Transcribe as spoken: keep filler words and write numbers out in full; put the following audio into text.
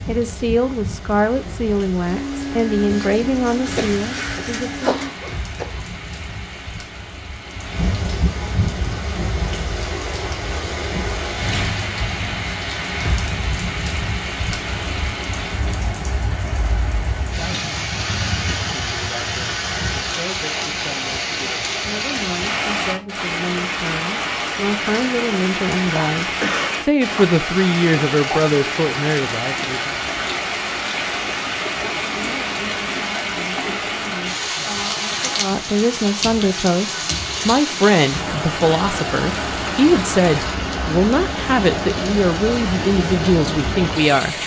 It is sealed with scarlet sealing wax, and the engraving on the seal is a my kind little winter and guide. Say it's for the three years of her brother's court marriage life. Uh, there is no Sunday post. My friend, the philosopher, he had said, we'll not have it that we are really the individuals we think we are.